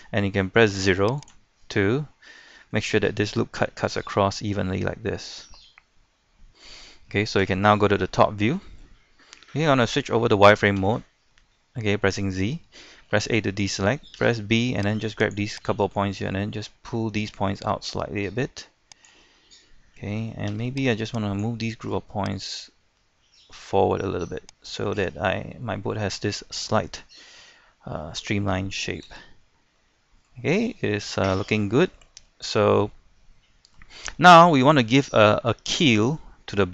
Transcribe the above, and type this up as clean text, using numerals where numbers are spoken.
and you can press 0 to make sure that this loop cut cuts across evenly like this. Okay, so you can now go to the top view. You're going to switch over to wireframe mode. Okay, pressing Z, press A to deselect, press B, and then just grab these couple of points here and then just pull these points out slightly a bit. Okay, and maybe I just want to move these group of points forward a little bit so that my boat has this slight streamlined shape. Okay, it's looking good. So now we want to give a keel to the